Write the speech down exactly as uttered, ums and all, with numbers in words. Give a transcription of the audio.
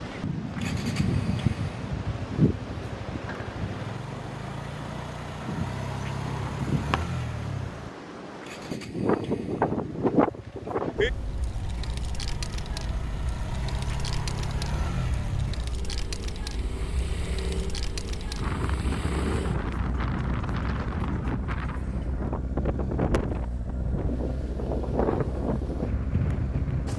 (no speech)